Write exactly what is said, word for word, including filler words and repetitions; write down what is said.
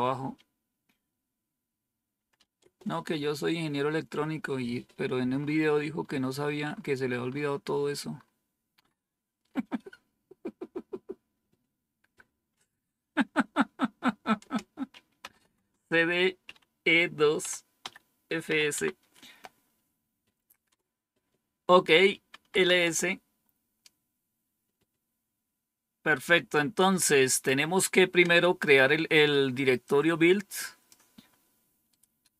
Abajo. No, que yo soy ingeniero electrónico, y, pero en un video dijo que no sabía, que se le había olvidado todo eso. C D E dos F S. Ok, L S. Perfecto, entonces tenemos que primero crear el, el directorio build.